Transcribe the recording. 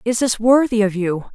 Is this worthy of you?